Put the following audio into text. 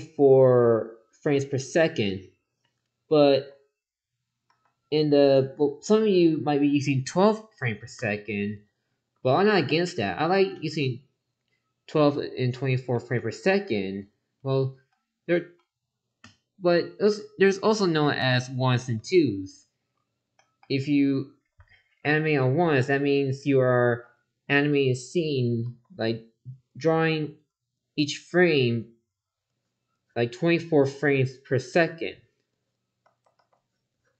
for frames per second, but some of you might be using 12 frames per second, but I'm not against that. I like using 12 and 24 frames per second. Well, there's also known as 1s and 2s. If you animate on 1s, that means you are animating a scene, like drawing each frame like 24 frames per second.